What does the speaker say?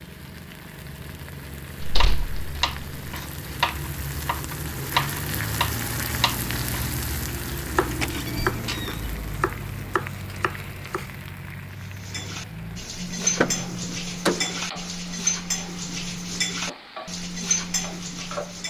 (no speech)